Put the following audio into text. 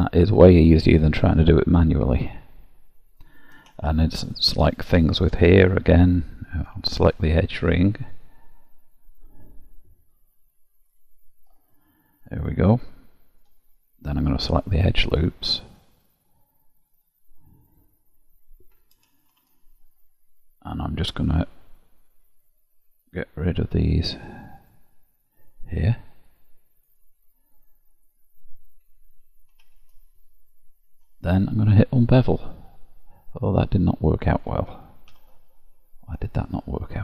That is way easier than trying to do it manually. And it's like things with here again. I'll select the edge ring. There we go. Then I'm going to select the edge loops. And I'm just going to get rid of these here. Then I'm going to hit unbevel. Oh, that did not work out well. Why did that not work out?